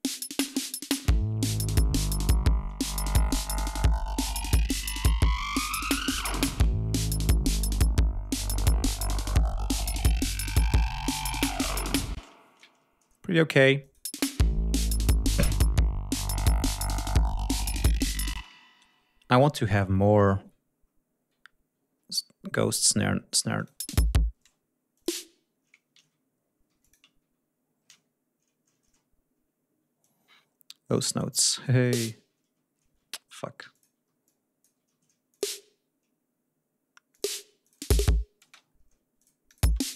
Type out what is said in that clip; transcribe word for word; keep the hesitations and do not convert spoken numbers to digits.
Pretty okay. I want to have more ghost snare snare. Ghost notes. Hey. Fuck.